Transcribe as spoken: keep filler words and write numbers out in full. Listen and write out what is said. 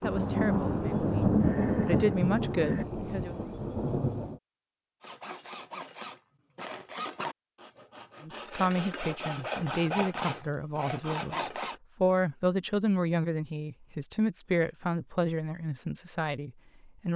That was terrible in my opinion, but it did me much good because it was Tommy his patron, and Daisy the comforter of all his woes. For, though the children were younger than he, his timid spirit found pleasure in their innocent society, and